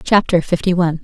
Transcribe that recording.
Chapter 51.